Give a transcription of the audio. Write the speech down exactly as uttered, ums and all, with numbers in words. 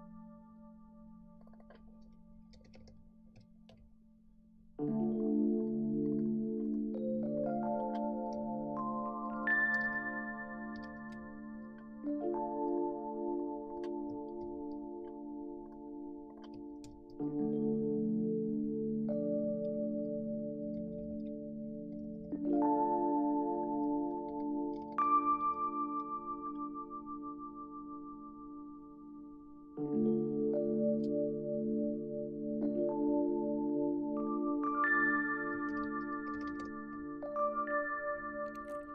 (no speech)